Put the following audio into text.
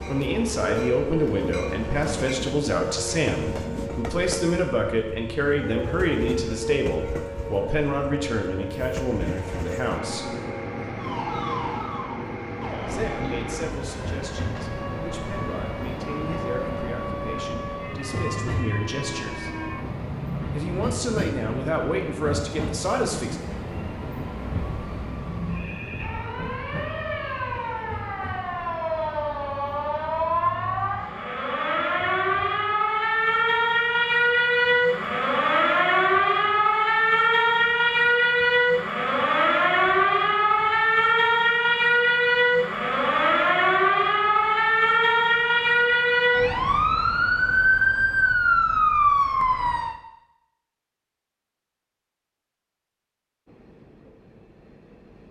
From the inside, he opened a window and passed vegetables out to Sam, who placed them in a bucket and carried them hurriedly to the stable, while Penrod returned in a casual manner from the house. Sam made several suggestions, which Penrod, maintaining his air of preoccupation, dismissed with mere gestures. If he wants to lay down without waiting for us to get the sawdust fixed...